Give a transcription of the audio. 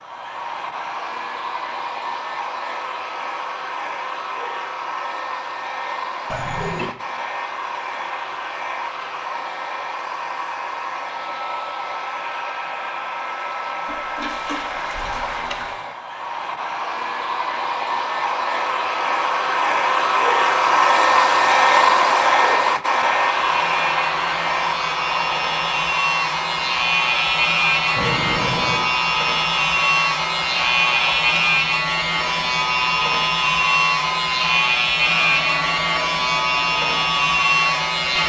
(no speech)